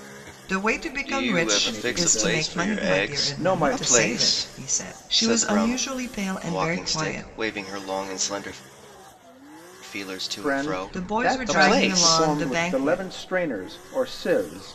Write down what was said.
The way to become rich is to make money eggs. No, my place, he said. She was unusually pale and very quiet, waving her long and slender feelers to and fro. The boys were dragging along the bank. 11 strainers, or sieves.